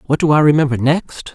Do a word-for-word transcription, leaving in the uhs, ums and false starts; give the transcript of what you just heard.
What do I remember next?